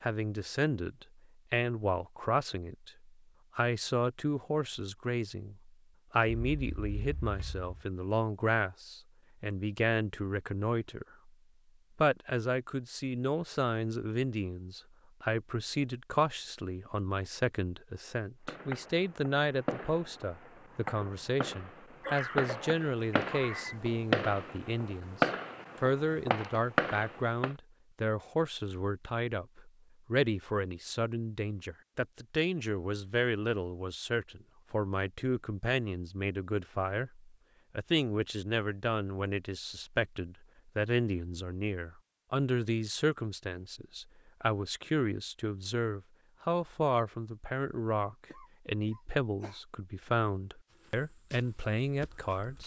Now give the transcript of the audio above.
having descended, and while crossing it, I saw 2 horses grazing. I immediately hid myself in the long grass, and began to reconnoitre. But as I could see no signs of Indians, I proceeded cautiously on my second ascent. We stayed the night at the posta, the conversation, as was generally the case, being about the Indians. Further in the dark background, their horses were tied up, ready for any sudden danger. That the danger was very little was certain, for my 2 companions made a good fire, a thing which is never done when it is suspected that Indians are near. Under these circumstances, I was curious to observe how far from the parent rock any pebbles could be found. And playing at cards,